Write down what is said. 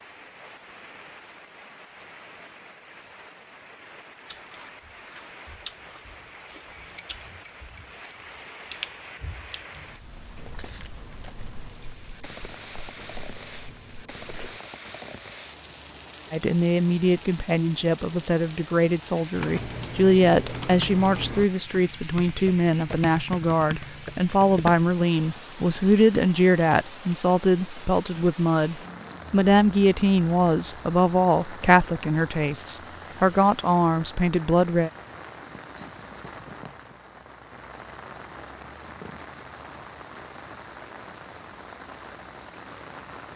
In the immediate companionship of a set of degraded soldiery, Juliet, as she marched through the streets between two men of the National Guard, and followed by Merlin, was hooted and jeered at, insulted, pelted with mud. Madame Guillotine was, above all, Catholic in her tastes. Her gaunt arms, painted blood red,